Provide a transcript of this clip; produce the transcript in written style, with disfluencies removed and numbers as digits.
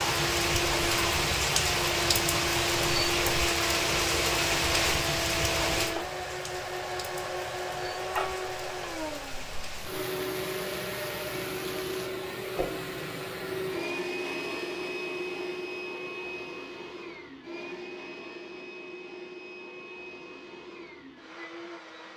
(no speech)